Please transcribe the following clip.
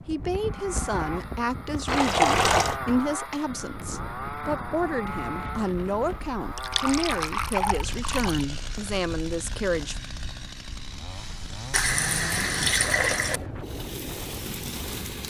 He bade his son act as regent in his absence, but ordered him on no account to marry till his return. Examine this carriage.